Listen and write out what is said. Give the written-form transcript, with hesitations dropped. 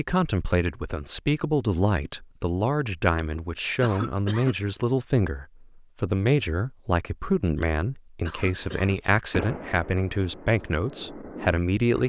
He contemplated with unspeakable delight the large diamond which shone on the Major's little finger, for the Major, like a prudent man, in case of any accident happening to his banknotes, had immediately